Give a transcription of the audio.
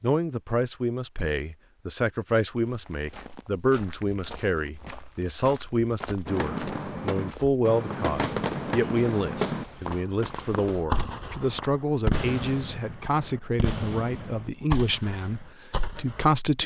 Knowing the price we must pay, the sacrifice we must make, the burdens we must carry, the assaults we must endure, knowing full well the cost, yet we enlist, and we enlist for the war. For the struggles of ages had consecrated the right of the Englishman to constitute